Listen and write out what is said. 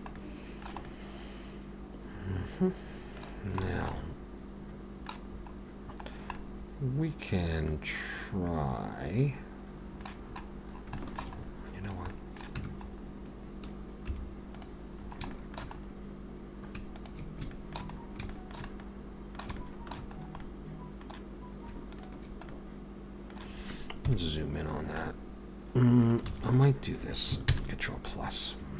Now, we can try... You know what? Let's zoom in on that. I might do this. Control+.